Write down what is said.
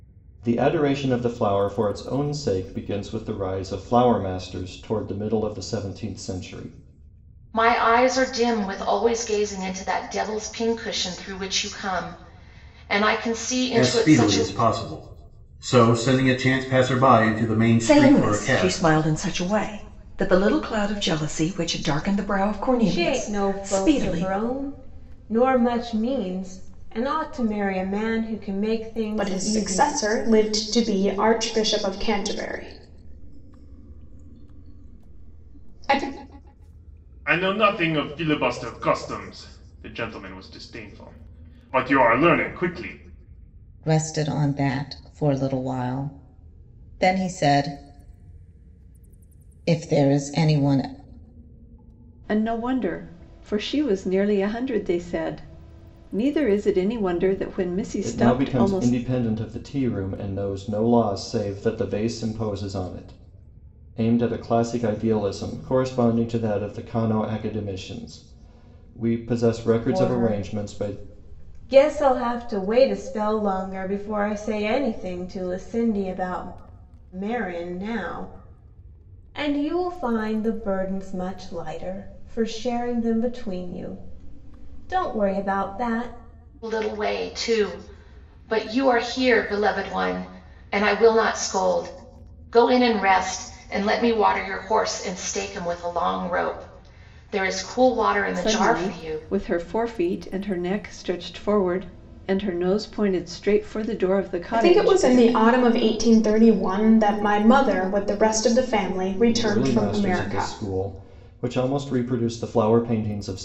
The adoration of the flower for its own sake begins with the rise of flower masters toward the middle of the 17th century. My eyes are dim with always gazing into that devil's pincushion through which you come, and I can see into it as speedily as possible. So, sending a chance passerby into the main street for a cab. She smiled in such a way that the little cloud of jealousy which had darkened the brow of Cornelius she ain't no folks of her own, nor much means, and ought to marry a man who can make things But his successor lived to be Archbishop of Canterbury. I know nothing of filibuster customs. The gentleman was disdainful. But you are learning quickly. Rested on that for a little while. Then he said, if there is anyone... And no wonder, for she was nearly 100, they said. Neither is it any wonder that when Missy stopped now becomes independent of the tea room and knows no laws save that the vase imposes on it. Aimed at a classic idealism corresponding to that of the Kano academicians. We possess records of arrangements by... Guess I'll have to wait a spell longer before I say anything to Lucindy about Marion now. And you will find the burdens much lighter for sharing them between you. Don't worry about that. Little way, too. But you are here, beloved one, and I will not scold. Go in and rest, and let me water your horse and stake him with a long rope. There is cool water in the jar for you. With her forefeet and her neck stretched forward, and her nose pointed straight for the door of the cottage. I think it was in the autumn of 1831 that my mother, with the rest of the family, returned from America. School, which almost reproduced the flower paintings of